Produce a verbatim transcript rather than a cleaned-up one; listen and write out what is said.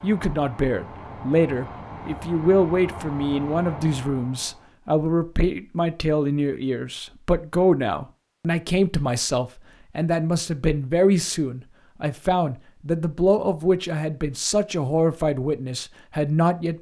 You could not bear it. Later, if you will wait for me in one of these rooms, I will repeat my tale in your ears. But go now." When I came to myself, and that must have been very soon, I found that the blow of which I had been such a horrified witness had not yet